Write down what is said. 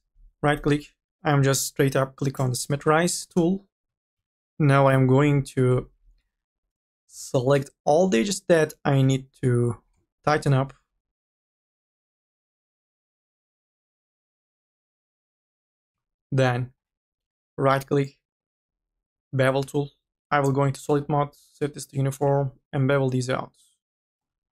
right click. I'm just straight up click on the Symmetrize tool. Now I'm going to select all the edges that I need to tighten up. Then right click, bevel tool. I will go into solid mode, set this to uniform and bevel these out.